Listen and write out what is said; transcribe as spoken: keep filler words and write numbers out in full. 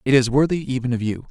It is worthy even of you.